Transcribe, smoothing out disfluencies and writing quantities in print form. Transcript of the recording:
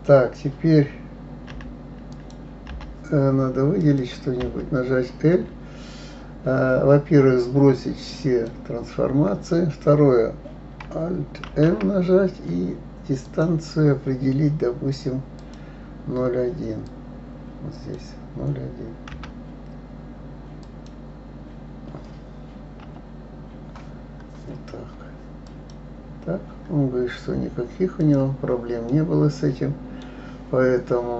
Так, теперь надо выделить что-нибудь, нажать L. Во-первых, сбросить все трансформации. Второе, Alt-M нажать и дистанцию определить, допустим, 0,1. Вот здесь 0,1. Вот так. Так, он говорит, что никаких у него проблем не было с этим, поэтому